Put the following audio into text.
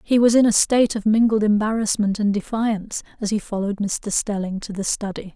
He was in a state of mingled embarrassment and defiance as he followed Mr. Stelling to the study.